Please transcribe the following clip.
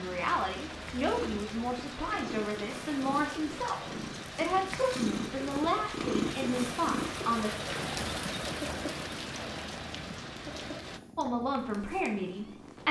In reality, nobody was more surprised over this than Morris himself. It had certainly been the last date in his thoughts on the home alone from prayer meeting.